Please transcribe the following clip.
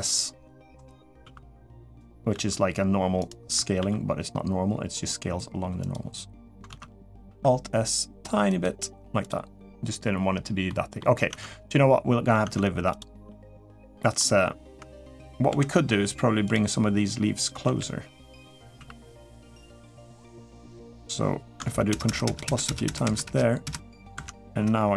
which is like a normal scaling, but it's not normal. It just scales along the normals. Alt S, tiny bit like that. Just didn't want it to be that thing. Okay, do you know what? We're gonna have to live with that. That's what we could do is probably bring some of these leaves closer. So if I do Control+ a few times there, and now